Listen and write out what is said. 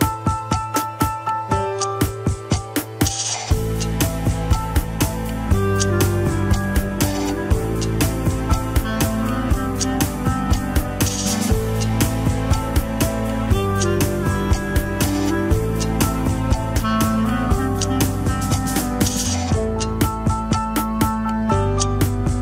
(no speech)